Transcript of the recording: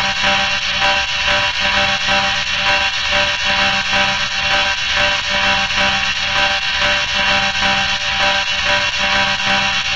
(no speech)